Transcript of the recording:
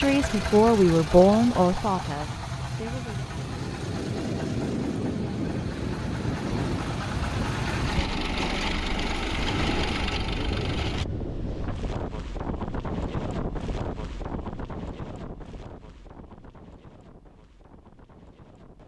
Before we were born or thought of.